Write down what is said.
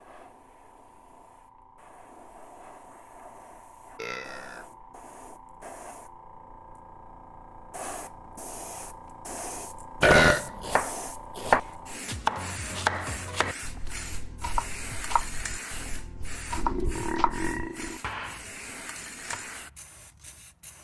(no speech)